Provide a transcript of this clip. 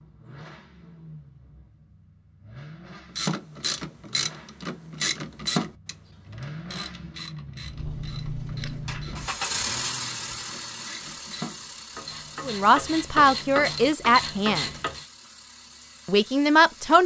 Rossman's Pile Cure is at hand. Waking them up, tone